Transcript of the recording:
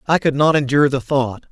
I could not endure the thought.